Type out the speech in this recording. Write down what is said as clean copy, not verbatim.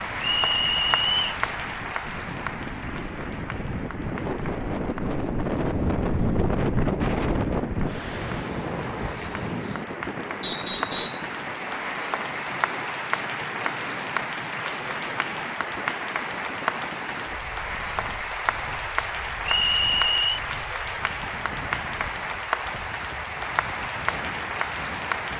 (no speech)